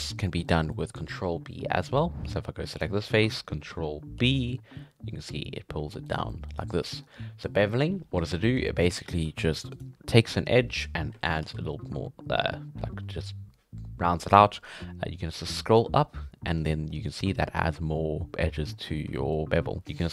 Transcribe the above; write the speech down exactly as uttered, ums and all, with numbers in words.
can be done with Control B as well. So if I go select this face, Control B, you can see it pulls it down like this. So beveling, what does it do? It basically just takes an edge and adds a little more, uh, like just rounds it out. Uh, you can just scroll up, and then you can see that adds more edges to your bevel. You can